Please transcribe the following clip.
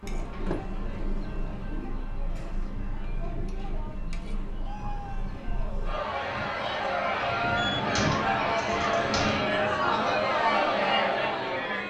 (no speech)